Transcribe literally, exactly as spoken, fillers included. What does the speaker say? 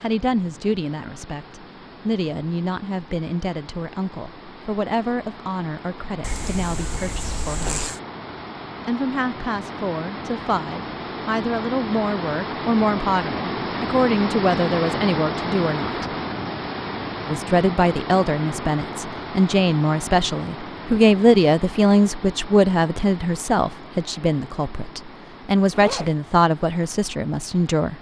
Had he done his duty in that respect, Lydia need not have been indebted to her uncle for whatever of honor or credit could now be purchased for her. And from half past four till five, either a little more work or more pottering, according to whether there was any work to do or not, was dreaded by the elder Miss Bennets, and Jane more especially, who gave Lydia the feelings which would have attended herself had she been the culprit, and was wretched in the thought of what her sister must endure.